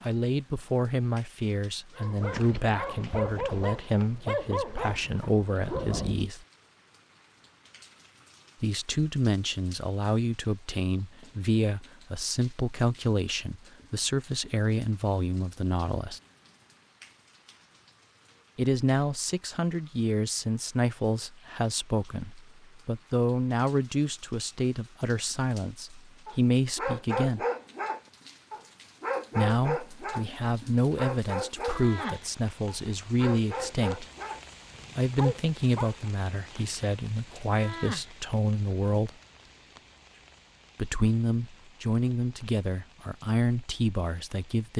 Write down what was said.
I laid before him my fears, and then drew back in order to let him get his passion over at his ease. These two dimensions allow you to obtain, via a simple calculation, the surface area and volume of the Nautilus. It is now 600 years since Sneffels has spoken, but though now reduced to a state of utter silence, he may speak again. Now, we have no evidence to prove that Sneffels is really extinct. "I've been thinking about the matter," he said in the quietest tone in the world. Between them, joining them together, are iron T-bars that give